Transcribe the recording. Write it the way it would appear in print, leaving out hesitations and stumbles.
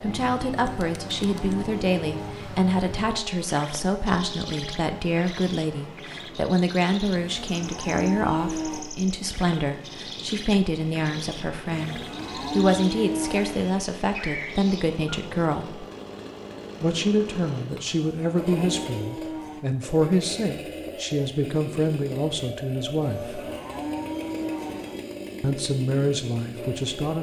From childhood upwards she had been with her daily, and had attached herself so passionately to that dear good lady, that when the grand barouche came to carry her off into splendor, she fainted in the arms of her friend, who was indeed scarcely less affected than the good-natured girl. But she determined that she would ever be his friend, and for his sake she has become friendly also to his wife. Hence in Mary's life, which is not